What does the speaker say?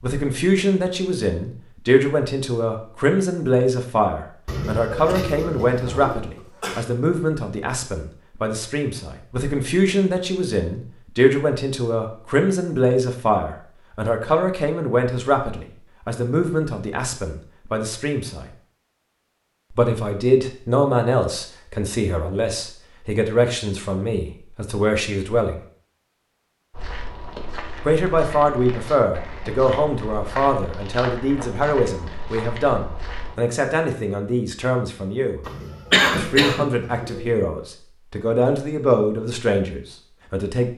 With the confusion that she was in, Deirdre went into a crimson blaze of fire, and her colour came and went as rapidly as the movement of the aspen by the stream side. With the confusion that she was in, Deirdre went into a crimson blaze of fire, and her colour came and went as rapidly as the movement of the aspen by the stream side. But if I did, no man else can see her unless he get directions from me as to where she is dwelling. Greater by far do we prefer to go home to our father and tell the deeds of heroism we have done than accept anything on these terms from you, 300 active heroes, to go down to the abode of the strangers and to take